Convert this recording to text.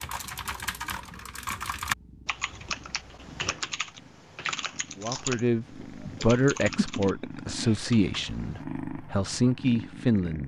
Cooperative Butter Export Association, Helsinki, Finland.